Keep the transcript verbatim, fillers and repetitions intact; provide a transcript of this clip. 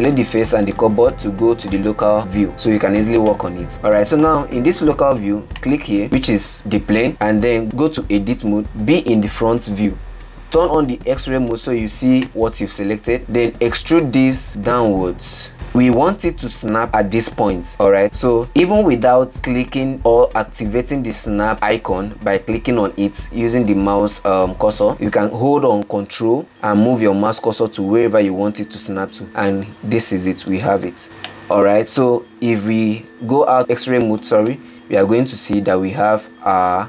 Select the face and the cupboard to go to the local view so you can easily work on it. Alright, so now in this local view, click here, which is the plane, and then go to edit mode, be in the front view. Turn on the X-ray mode so you see what you've selected, then extrude this downwards. We want it to snap at this point. Alright, so even without clicking or activating the snap icon by clicking on it using the mouse um, cursor, you can hold on control and move your mouse cursor to wherever you want it to snap to, and this is it, we have it. Alright, so if we go out X-ray mode, sorry, we are going to see that we have our